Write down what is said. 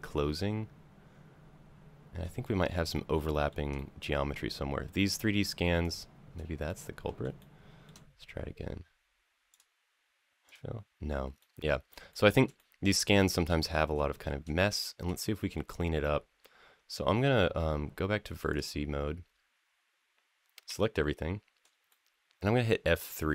closing. And I think we might have some overlapping geometry somewhere. These 3D scans, maybe that's the culprit. Let's try it again. Show? No. Yeah. So I think these scans sometimes have a lot of kind of mess, and let's see if we can clean it up. So I'm going to go back to vertice mode, select everything, and I'm going to hit F3.